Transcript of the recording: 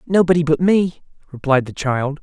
"Nobody but me," replied the child.